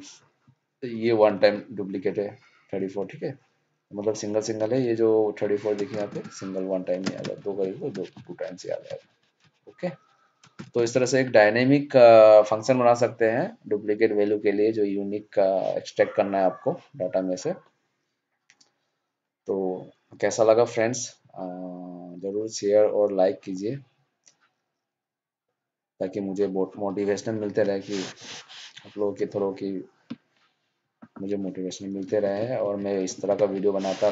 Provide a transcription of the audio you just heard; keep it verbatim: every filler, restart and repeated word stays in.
ये one time duplicate है thirty four, ठीक है, मतलब सिंगल सिंगल है, ये जो थर्टी फोर देखिए यहाँ पे सिंगल वन टाइम ही आएगा, दो करेंगे दो टू टाइम्स ही आ जाएगा। ओके, तो इस तरह से एक डायनेमिक फंक्शन बना सकते हैं डुप्लीकेट वैल्यू के लिए, जो यूनिक एक्सट्रैक्ट करना है आपको डाटा में से। तो कैसा लगा फ्रेंड्स, ज़रूर शेयर और लाइक कीजिए ताकि मुझे बहुत मोटिवेशन मिलते रहे, कि आप लोगों के थ्रू की मुझे मोटिवेशन मिलते रहे और मैं इस तरह का वीडियो बनाता